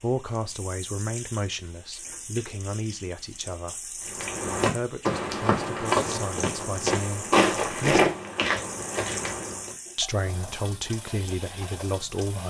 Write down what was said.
4 castaways remained motionless, looking uneasily at each other. Herbert just tried to break the silence by saying, "Strain told too clearly that he had lost all hope.